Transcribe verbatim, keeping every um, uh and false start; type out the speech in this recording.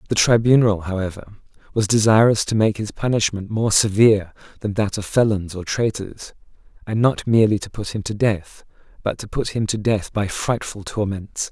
The tribunal, however, was desirous to make his punishment more severe than that of felons or traitors, and not merely to put him to death, but to put him to death by frightful torments.